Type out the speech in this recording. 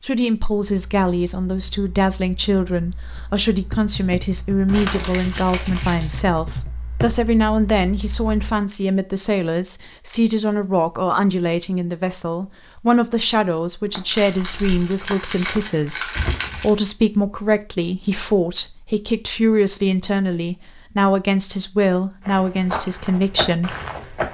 Should he impose his galleys on those two dazzling children, or should he consummate his irremediable engulfment by himself? Thus every now and then he saw in fancy amid the sailors, seated on a rock or undulating in the vessel, one of the shadows which had shared his dream with hopes and kisses. Or to speak more correctly, he fought, he kicked furiously internally, now against his will, now against his conviction.